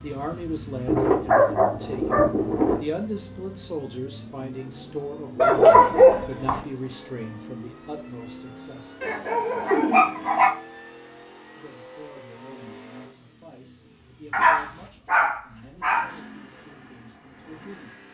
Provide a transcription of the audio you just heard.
The army was landed and the fort taken. The undisciplined soldiers, finding store of water, could not be restrained from the utmost excesses. Though the Florida alone would not suffice, he employed much art and many subtleties to engage them to obedience.